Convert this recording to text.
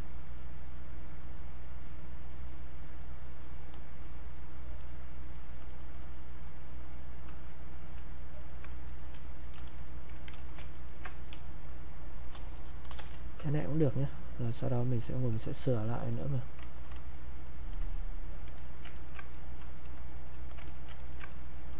Cái này cũng được nhé. Rồi sau đó mình sẽ sửa lại nữa mà.